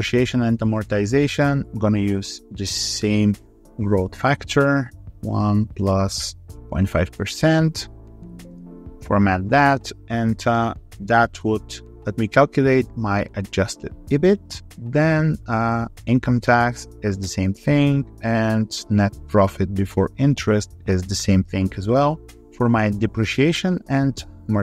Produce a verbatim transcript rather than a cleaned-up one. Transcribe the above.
depreciation and amortization, I'm going to use the same growth factor, one plus zero point five percent. Format that, and uh, that would let me calculate my adjusted E B I T. Then uh, income tax is the same thing, and net profit before interest is the same thing as well. For my depreciation and